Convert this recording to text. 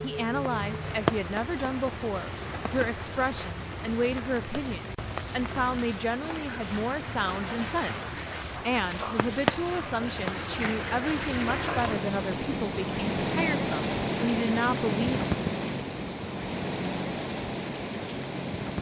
He analyzed, as he had never done before, her expressions and weighed her opinions, and found they generally had more sound than sense; and her habitual assumption that she knew everything much better than other people became tiresome when he did not believe it.